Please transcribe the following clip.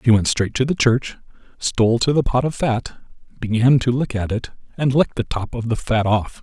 He went straight to the church, stole to the pot of fat, began to lick at it, and licked the top of the fat off.